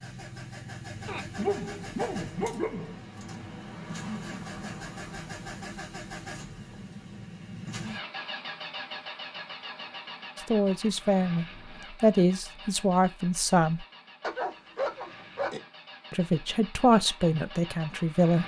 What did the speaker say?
Towards his family, that is, his wife and son. Petrovich had twice been at their country villa.